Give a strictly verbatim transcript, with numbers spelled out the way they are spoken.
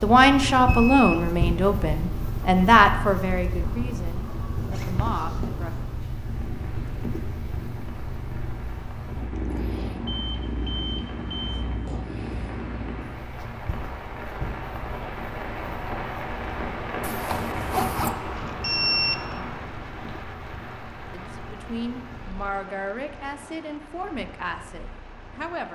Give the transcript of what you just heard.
The wine shop alone remained open, and that for a very good reason, that the mob had brought. Between margaric acid and formic acid. However,